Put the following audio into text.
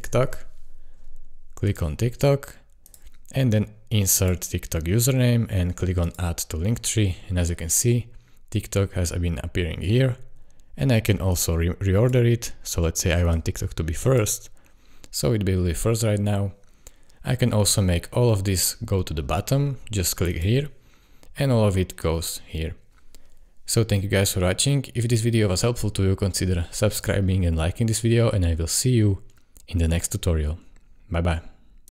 TikTok, click on TikTok, and then insert TikTok username and click on add to Linktree. And as you can see, TikTok has been appearing here, and I can also reorder it. So let's say I want TikTok to be first, so it will be first right now. I can also make all of this go to the bottom, just click here, and all of it goes here. So thank you guys for watching. If this video was helpful to you, consider subscribing and liking this video, and I will see you in the next tutorial. Bye bye.